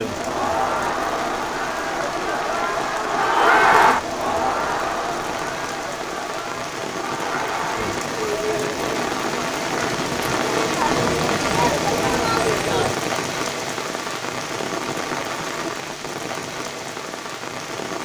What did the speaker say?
(no speech)